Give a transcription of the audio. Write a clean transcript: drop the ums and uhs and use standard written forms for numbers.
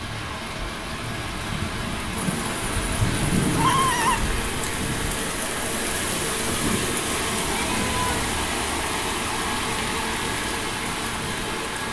(no speech)